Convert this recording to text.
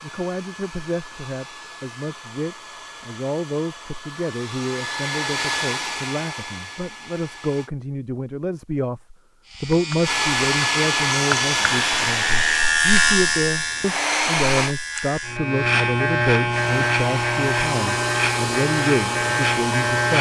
The coadjutor possessed perhaps as much wit as all those put together who were assembled at the court to laugh at him. "But let us go," continued De Winter. "Let us be off. The boat must be waiting for us, and there is no sleep at anchor. You see it there?" And Aramis stopped to look at a little boat made fast to a tower, and ready rigged, just waiting to start.